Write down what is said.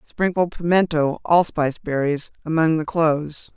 Sprinkle pimento, allspice berries, among the clothes.